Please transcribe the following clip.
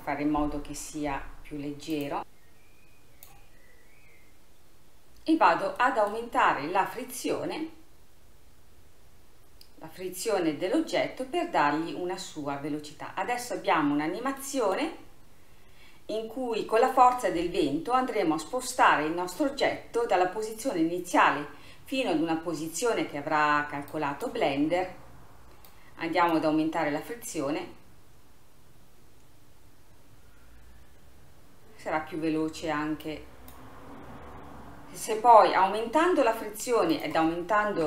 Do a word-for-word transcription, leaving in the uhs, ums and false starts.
fare in modo che sia più leggero, e vado ad aumentare la frizione la frizione dell'oggetto per dargli una sua velocità. Adesso abbiamo un'animazione in cui con la forza del vento andremo a spostare il nostro oggetto dalla posizione iniziale fino ad una posizione che avrà calcolato Blender. Andiamo ad aumentare la frizione, sarà più veloce anche. Se poi aumentando la frizione ed aumentando